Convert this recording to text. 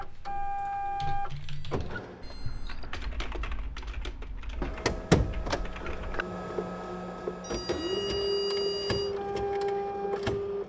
(no speech)